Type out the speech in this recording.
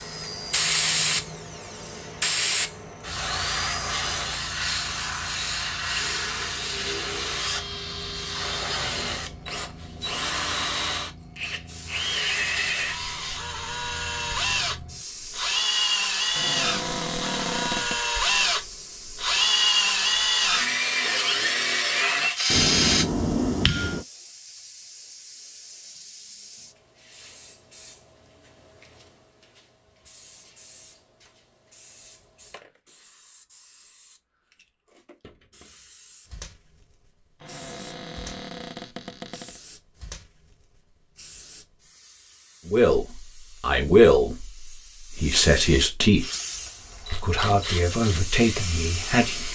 I will. He set his teeth. He could hardly have overtaken me had he